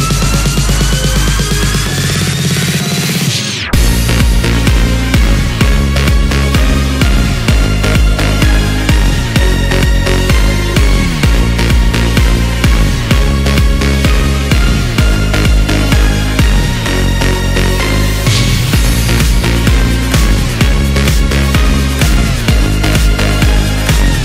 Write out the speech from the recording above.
(no speech)